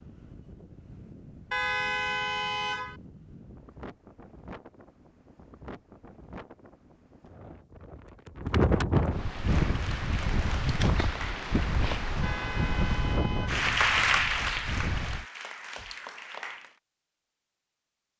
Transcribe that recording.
(no speech)